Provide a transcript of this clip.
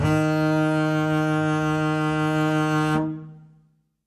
(no speech)